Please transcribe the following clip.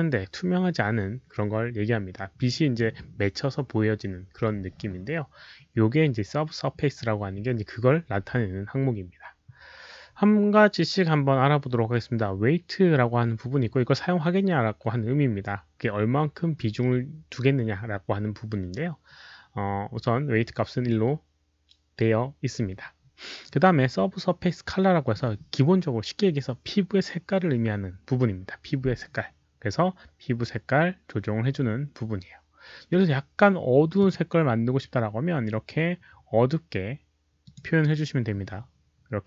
근데 투명하지 않은 그런 걸 얘기합니다. 빛이 이제 맺혀서 보여지는 그런 느낌인데요. 요게 이제 서브서페이스라고 하는 게 이제 그걸 나타내는 항목입니다. 한 가지씩 한번 알아보도록 하겠습니다. weight라고 하는 부분이 있고 이걸 사용하겠냐라고 하는 의미입니다. 그게 얼만큼 비중을 두겠느냐라고 하는 부분인데요. 우선 weight 값은 1로 되어 있습니다. 그 다음에 서브서페이스 컬러라고 해서 기본적으로 쉽게 얘기해서 피부의 색깔을 의미하는 부분입니다. 피부의 색깔. 그래서 피부 색깔 조정을 해주는 부분이에요. 여기서 약간 어두운 색깔을 만들고 싶다라고 하면 이렇게 어둡게 표현해 주시면 됩니다.